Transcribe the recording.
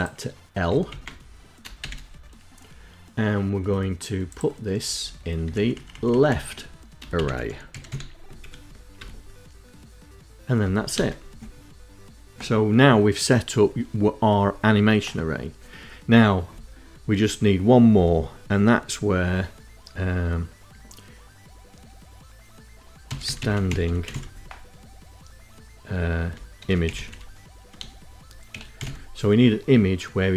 that to L, and we're going to put this in the left array, and then that's it. So now we've set up our animation array. Now we just need one more, and that's where standing image. So we need an image where